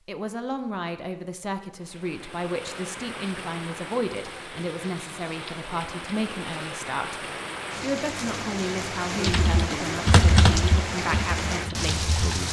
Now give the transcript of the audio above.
It was a long ride over the circuitous route by which the steep incline was avoided, and it was necessary for the party to make an early start. "You had better not call me Miss Calhoun, Colonel," said she, looking back apprehensively.